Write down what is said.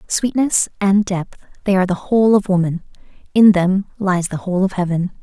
Sweetness and depth, they are the whole of woman. In them lies the whole of heaven.